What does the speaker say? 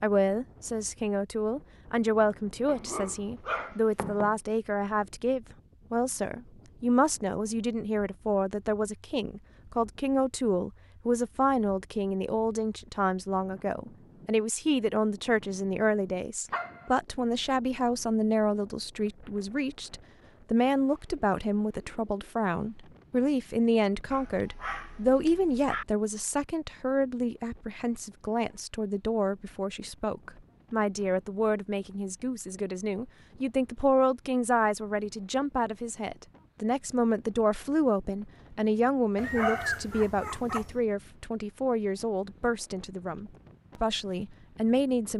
"I will," says King O'Toole, "and you're welcome to it," says he, "though it's the last acre I have to give." "Well, sir, you must know, as you didn't hear it afore, that there was a king called King O'Toole, who was a fine old king in the old ancient times long ago, and it was he that owned the churches in the early days. But when the shabby house on the narrow little street was reached, the man looked about him with a troubled frown. Relief in the end conquered, though even yet there was a second hurriedly apprehensive glance toward the door before she spoke. My dear, at the word of making his goose as good as new, you'd think the poor old king's eyes were ready to jump out of his head. The next moment the door flew open, and a young woman who looked to be about 23 or 24 years old burst into the room, bushily, and may need some